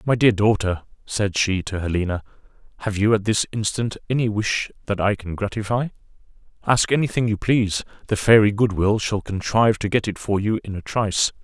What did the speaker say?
"My dear daughter," said she to Helena, "have you at this instant any wish that I can gratify? Ask anything you please, the fairy Goodwill shall contrive to get it for you in a trice."